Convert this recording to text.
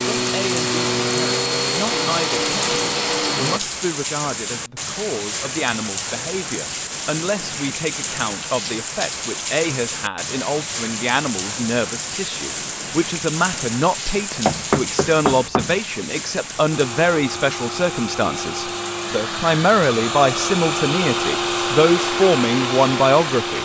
Both A and B together, not either possible, must be regarded as the cause of the animal's behavior, unless we take account of the effect which A has had in altering the animal's nervous tissue, which is a matter not patent to external observation except under very special circumstances, though primarily by simultaneity, those forming one biography.